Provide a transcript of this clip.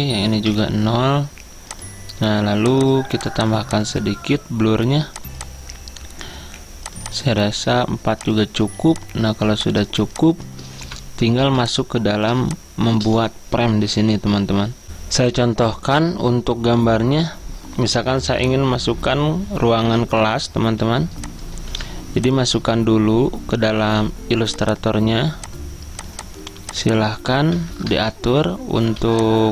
yang ini juga 0. Nah, lalu kita tambahkan sedikit blurnya. Saya rasa 4 juga cukup. Nah, kalau sudah cukup, tinggal masuk ke dalam membuat frame di sini, teman-teman. Saya contohkan untuk gambarnya. Misalkan saya ingin masukkan ruangan kelas, teman-teman. Jadi masukkan dulu ke dalam ilustratornya. Silahkan diatur untuk